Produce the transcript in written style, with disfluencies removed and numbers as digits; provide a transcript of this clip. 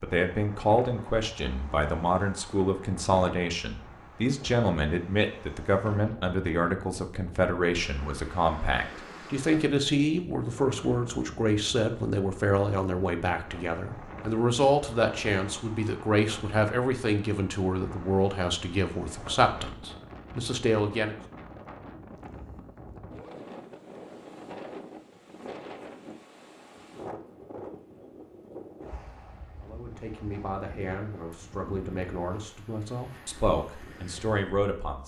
but they have been called in question by the modern school of consolidation. These gentlemen admit that the government under the Articles of Confederation was a compact. Do you think it is he were the first words which Grace said when they were fairly on their way back together? And the result of that chance would be that Grace would have everything given to her that the world has to give worth acceptance. Mrs. Dale again. Taking me by the hand, I was struggling to make an artist of myself. Spoke, and Story wrote upon